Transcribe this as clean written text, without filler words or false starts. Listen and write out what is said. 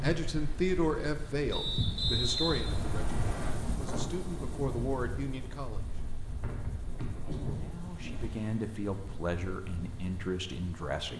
Adjutant Theodore F. Vail, the historian of the regiment, was a student before the war at Union College. Now she began to feel pleasure and interest in dressing.